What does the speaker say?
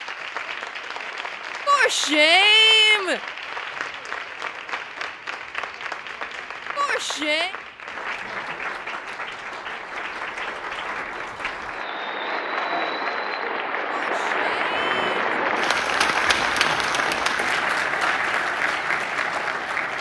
For shame! For shame!